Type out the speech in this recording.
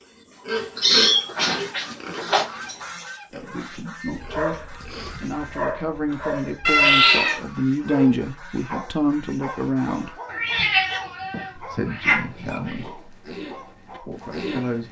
Got a good not turf, and after recovering from the appalling shock of the new danger, we had time to look around, said Jim calmly. Poor great fellows,